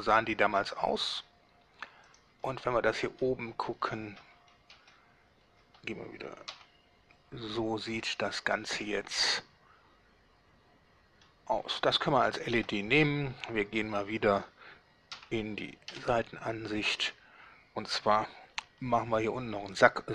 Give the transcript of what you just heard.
sahen die damals aus. Und wenn wir das hier oben gucken, gehen wir wieder, so sieht das Ganze jetzt aus. Das können wir als LED nehmen. Wir gehen mal wieder in die Seitenansicht und zwar machen wir hier unten noch einen Sack